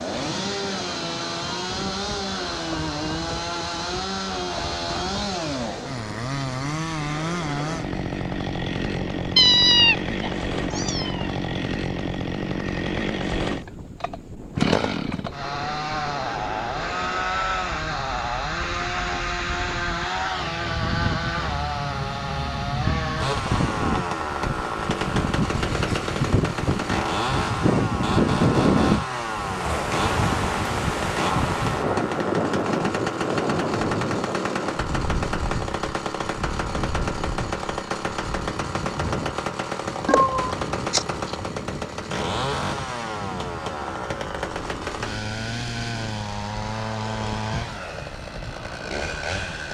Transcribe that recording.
(no speech)